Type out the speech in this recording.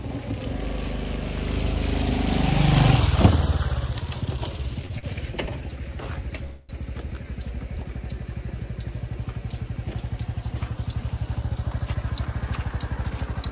(no speech)